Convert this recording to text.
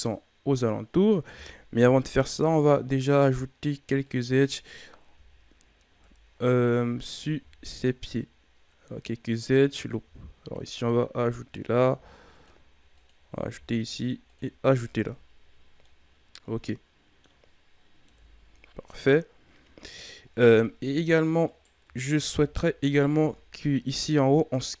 sont aux alentours. Mais avant de faire ça, on va déjà ajouter quelques edges sur ces pieds. Alors, quelques edges loop. Alors ici on va ajouter là, on va ajouter ici et ajouter là. Ok, parfait. Et également je souhaiterais également que ici en haut on se